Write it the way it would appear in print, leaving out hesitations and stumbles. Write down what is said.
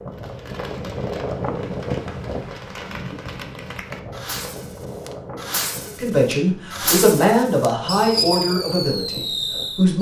Convention was a man of a high order of ability, whose